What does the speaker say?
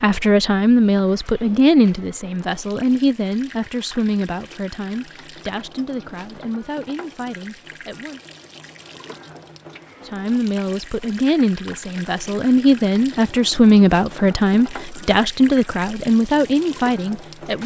After a time the male was put again into the same vessel, and he then, after swimming about for a time, dashed into the crowd, and without any fighting, at once